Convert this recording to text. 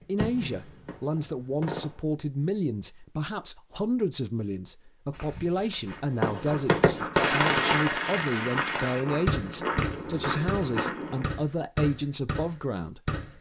In Asia, lands that once supported millions, perhaps hundreds of millions, of population are now deserts, connection with other rent-bearing agents, such as houses and other agents above ground.